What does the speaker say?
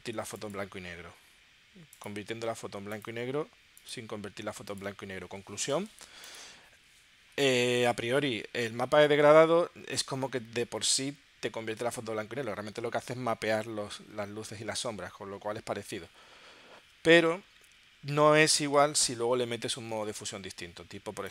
la foto en blanco y negro. Convirtiendo la foto en blanco y negro sin convertir la foto en blanco y negro. Conclusión. A priori, el mapa de degradado es como que de por sí te convierte la foto en blanco y negro. Realmente lo que hace es mapear las luces y las sombras, con lo cual es parecido. Pero no es igual si luego le metes un modo de fusión distinto. Tipo, por